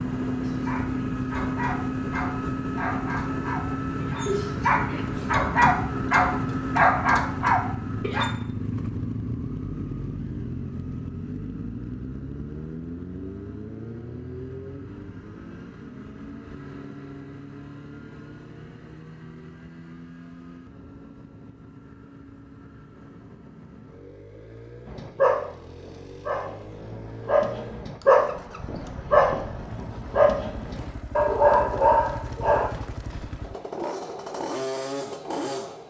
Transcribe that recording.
(no speech)